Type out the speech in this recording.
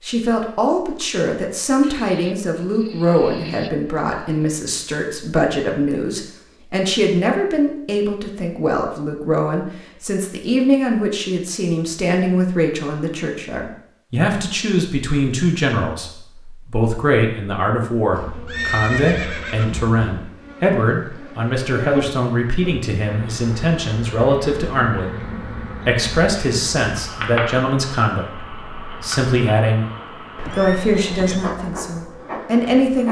She felt all but sure that some tidings of Luke Rowan had been brought in Mrs. Sturt's budget of news, and she had never been able to think well of Luke Rowan since the evening on which she had seen him standing with Rachel in the churchyard. You have to choose between two generals, both great in the art of war, Conde and Turenne. Edward, on Mr. Heatherstone repeating to him his intentions relative to Arnwood, expressed his sense of that gentleman's conduct, simply adding, "Though I fear she does not think so, and anything